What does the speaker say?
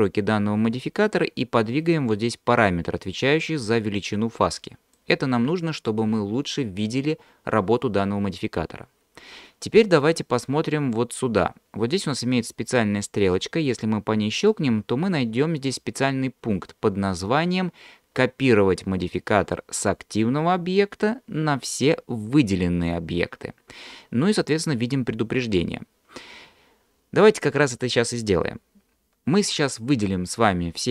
данного модификатора и подвигаем вот здесь параметр, отвечающий за величину фаски. Это нам нужно, чтобы мы лучше видели работу данного модификатора. Теперь давайте посмотрим вот сюда. Вот здесь у нас имеется специальная стрелочка. Если мы по ней щелкнем, то мы найдем здесь специальный пункт под названием «Копировать модификатор с активного объекта на все выделенные объекты». Ну и, соответственно, видим предупреждение. Давайте как раз это сейчас и сделаем. Мы сейчас выделим с вами все